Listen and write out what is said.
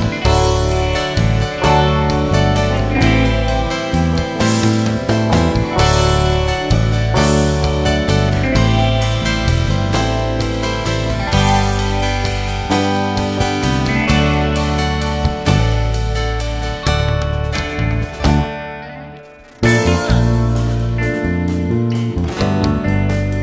(no speech)